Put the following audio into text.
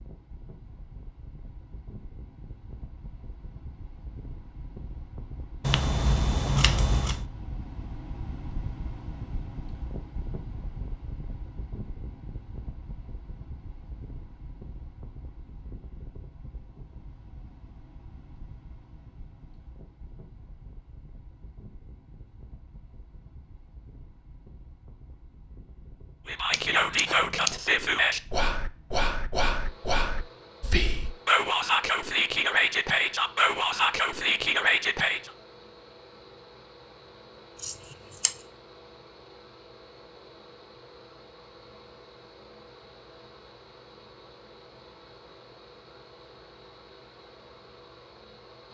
(no speech)